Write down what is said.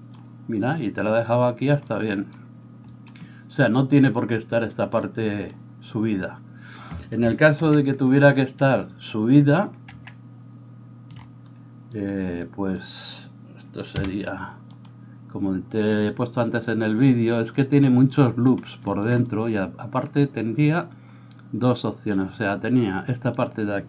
Mira, y te la dejaba aquí, hasta bien. O sea, no tiene por qué estar esta parte subida. En el caso de que tuviera que estar subida, pues esto sería, como te he puesto antes en el vídeo, es que tiene muchos loops por dentro y aparte tendría dos opciones. O sea, tenía esta parte de aquí